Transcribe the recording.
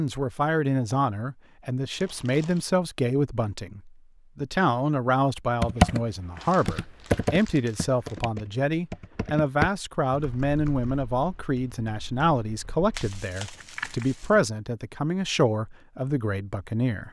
Guns were fired in his honor, and the ships made themselves gay with bunting. The town, aroused by all this noise in the harbor, emptied itself upon the jetty, and a vast crowd of men and women of all creeds and nationalities collected there to be present at the coming ashore of the great buccaneer.